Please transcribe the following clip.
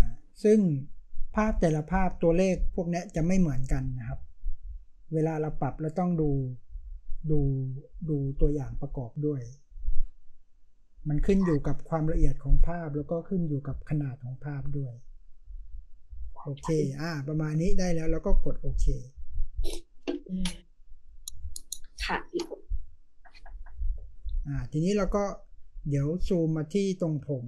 ซึ่งภาพแต่ละภาพตัวเลขพวกนี้จะไม่เหมือนกันนะครับเวลาเราปรับเราต้องดูตัวอย่างประกอบด้วยมันขึ้นอยู่กับความละเอียดของภาพแล้วก็ขึ้นอยู่กับขนาดของภาพด้วยโอเคประมาณนี้ได้แล้วแล้วก็กดโอเคค่ะทีนี้เราก็เดี๋ยวซูมมาที่ตรงผม